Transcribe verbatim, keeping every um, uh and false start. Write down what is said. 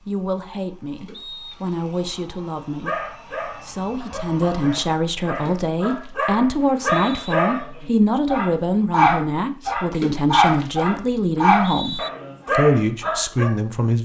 You will hate me when I wish you to love me." So he tended and cherished her all day, and towards nightfall he knotted a ribbon round her neck with the intention of gently leading her home. Foliage screened them from his